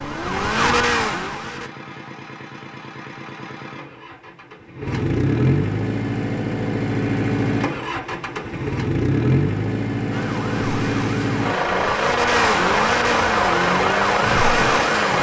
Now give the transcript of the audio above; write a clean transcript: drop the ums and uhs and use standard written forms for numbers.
(no speech)